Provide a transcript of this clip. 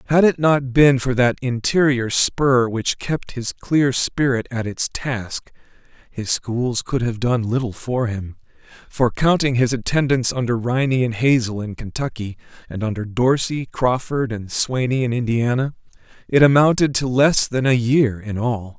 Had it not been for that interior spur which kept his clear spirit at its task, his schools could have done little for him. For counting his attendance under Riney and Hazel in Kentucky, and under Dorsey, Crawford, and Swaney in Indiana, it amounted to less than a year in all.